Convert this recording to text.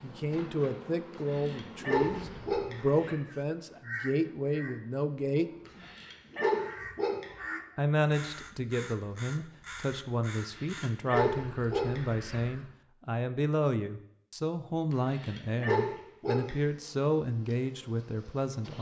He came to a thick grove of trees, a broken fence, a gateway with no gate. I managed to get below him, touched one of his feet, and tried to encourage him by saying, "I am below you." So homelike an air, and appeared so engaged with their pleasant